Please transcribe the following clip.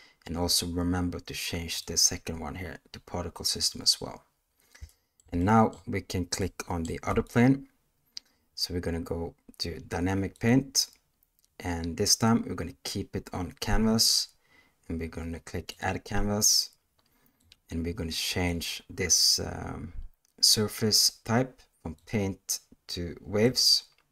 And also remember to change the second one here, the particle system as well. And now we can click on the other plane. So we're going to go to Dynamic Paint, and this time we're going to keep it on canvas, and we're going to click Add Canvas, and we're going to change this surface type from paint to waves.